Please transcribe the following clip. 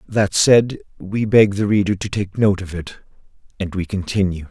That said, we beg the reader to take note of it, and we continue.